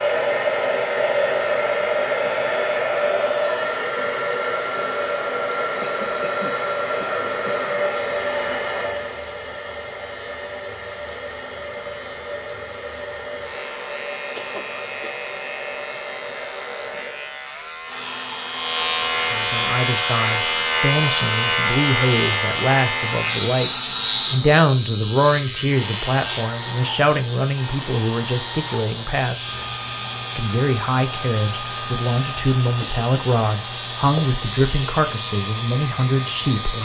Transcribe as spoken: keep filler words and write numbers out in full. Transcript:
Either side, vanishing into blue haze at last above the lights, and down to the roaring tiers of platform and the shouting, running people who were gesticulating past. A very high carriage with longitudinal metallic rods hung with the dripping carcasses of many hundred sheep